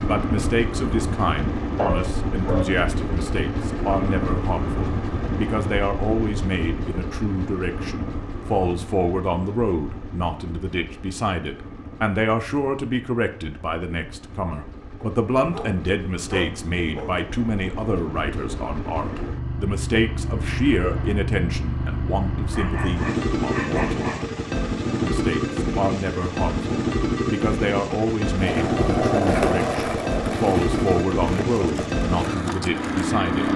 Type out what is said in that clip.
But mistakes of this kind, honest, enthusiastic mistakes, are never harmful, because they are always made in a true direction, falls forward on the road, not into the ditch beside it, and they are sure to be corrected by the next comer. But the blunt and dead mistakes made by too many other writers on art, the mistakes of sheer inattention and want of sympathy are mortal. Mistakes are never harmful, because they are always made in a true direction, falls forward on the road, not into the ditch beside it,